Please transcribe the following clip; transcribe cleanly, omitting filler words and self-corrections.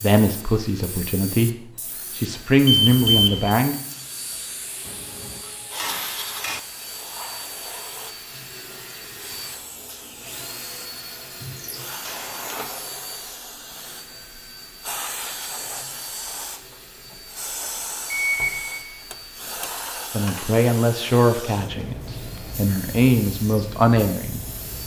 Then is Pussy's opportunity. She springs nimbly on the bank. Then a prey unless sure of catching it, and her aim is most unerring.